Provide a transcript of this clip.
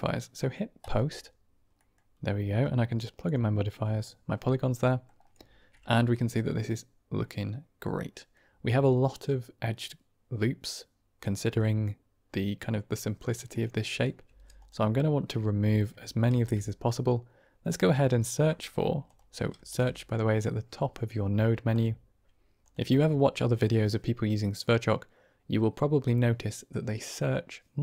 modifiers. So hit post. There we go. And I can just plug in my modifiers, my polygons there. And we can see that this is looking great. We have a lot of edged loops considering the kind of the simplicity of this shape. So I'm going to want to remove as many of these as possible. Let's go ahead and search for, so search, by the way, is at the top of your node menu. If you ever watch other videos of people using Sverchok, you will probably notice that they search